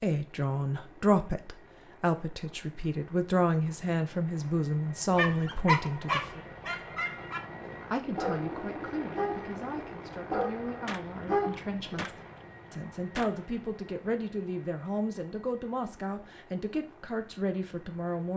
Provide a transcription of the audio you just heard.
"Eh, John, drop it," Alpátych repeated, withdrawing his hand from his bosom and solemnly pointing to the floor. "I can tell you quite clearly, because I constructed nearly all our entrenchments." "And tell the people to get ready to leave their homes and to go to Moscow, and to get carts ready for tomorrow morning.